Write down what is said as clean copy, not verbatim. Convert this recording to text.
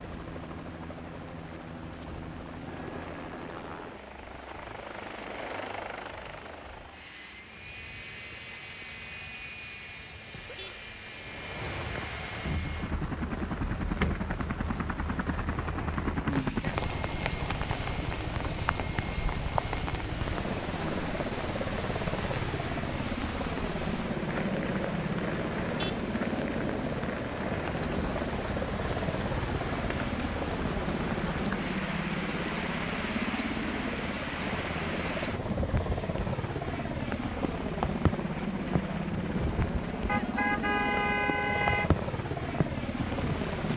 (no speech)